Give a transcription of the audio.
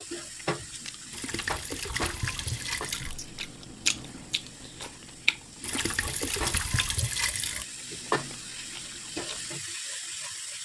(no speech)